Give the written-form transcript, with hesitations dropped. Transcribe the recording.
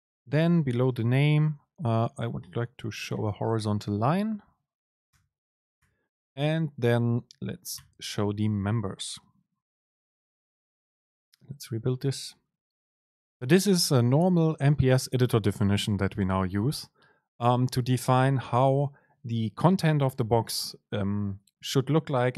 Then below the name, I would like to show a horizontal line. And then let's show the members. Let's rebuild this. This is a normal MPS editor definition that we now use to define how the content of the box should look like